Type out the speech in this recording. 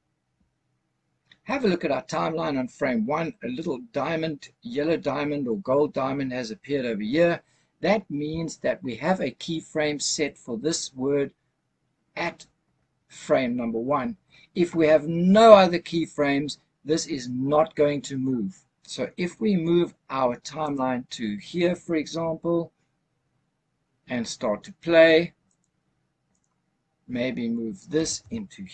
Have a look at our timeline on frame 1. A little diamond, yellow diamond or gold diamond has appeared over here. That means that we have a keyframe set for this word at frame number 1. If we have no other keyframes, this is not going to move. So if we move our timeline to here, for example, and start to play, maybe move this into